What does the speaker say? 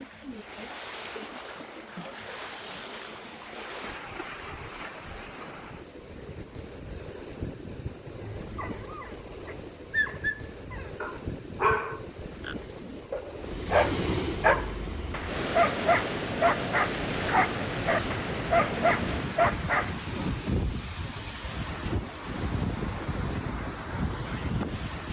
(no speech)